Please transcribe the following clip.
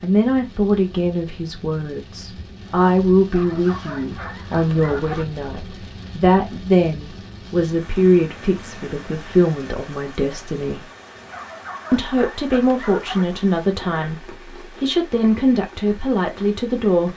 And then I thought again of his words, "I will be with you on your wedding night." That then was the period fixed for the fulfilment of my destiny. And hoped to be more fortunate another time. He should then conduct her politely to the door,